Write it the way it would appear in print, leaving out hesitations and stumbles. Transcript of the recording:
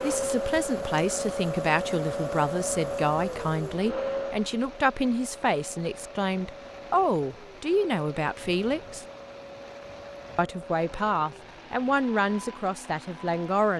"This is a pleasant place to think about your little brother," said Guy kindly, and she looked up in his face and exclaimed, "Oh, do you know about Felix?" Right of way path, and one runs across that of Llangorren.